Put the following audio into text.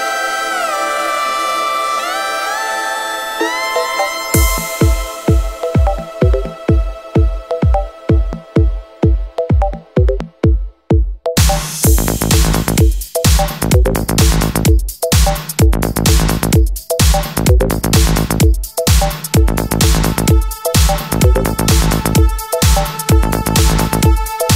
(no speech)